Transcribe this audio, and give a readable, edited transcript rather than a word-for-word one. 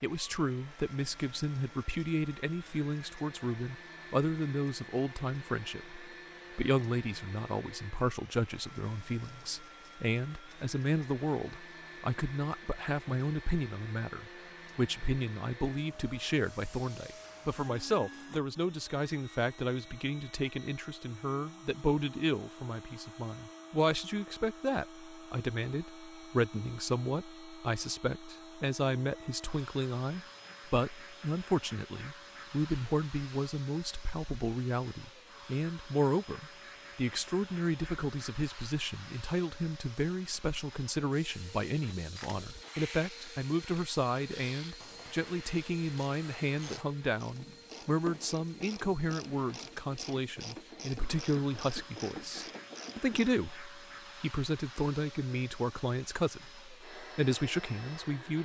It was true that Miss Gibson had repudiated any feelings towards Reuben other than those of old-time friendship, but young ladies are not always impartial judges of their own feelings, and, as a man of the world, I could not but have my own opinion on the matter, which opinion I believed to be shared by Thorndyke. But for myself, there was no disguising the fact that I was beginning to take an interest in her that boded ill for my peace of mind. "Why should you expect that?" I demanded, reddening somewhat, I suspect, as I met his twinkling eye. But, unfortunately, Reuben Hornby was a most palpable reality, and, moreover, the extraordinary difficulties of his position entitled him to very special consideration by any man of honor. In effect, I moved to her side and, gently taking in mine the hand that hung down, murmured some incoherent words of consolation in a particularly husky voice. "I think you do." He presented Thorndyke and me to our client's cousin, and as we shook hands, we viewed